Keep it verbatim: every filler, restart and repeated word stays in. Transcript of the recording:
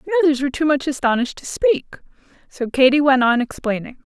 The others were too much astonished to speak. So Katie went on explaining.